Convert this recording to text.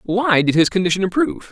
Why did his condition improve?